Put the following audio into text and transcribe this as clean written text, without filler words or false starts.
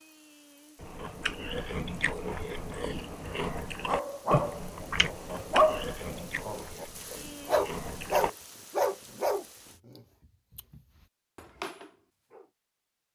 (no speech)